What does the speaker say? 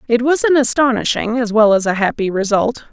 It was an astonishing as well as a happy result.